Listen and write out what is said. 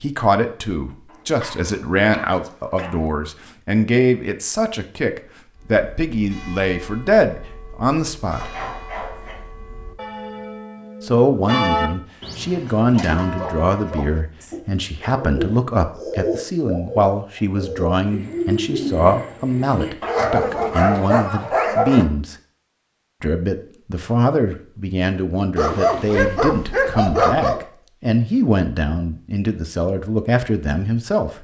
He caught it too, just as it ran out of doors, and gave it such a kick that Piggy lay for dead on the spot. So one evening she had gone down to draw the beer, and she happened to look up at the ceiling while she was drawing, and she saw a mallet stuck in one of the beams. After a bit, the father began to wonder that they didn't come back, and he went down into the cellar to look after them himself.